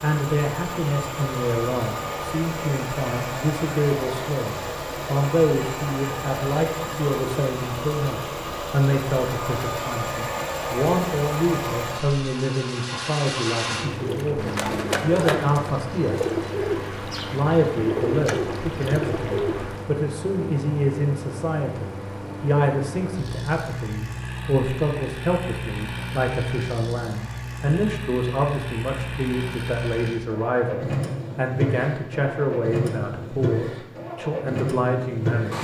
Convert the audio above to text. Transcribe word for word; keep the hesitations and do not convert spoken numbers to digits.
and their happiness in their love seemed to impart disagreeable scorn on those who would have liked to feel the same until now, and they felt a fit of conscience. One or neither only living in society like people order, the other en fastidious, lively, alert, quick in everything, but as soon as he is in society, he either sinks into apathy or struggles helplessly like a fish on land. And Nishka was obviously much pleased with that lady's arrival, and began to chatter away without a pause, in obliging manner.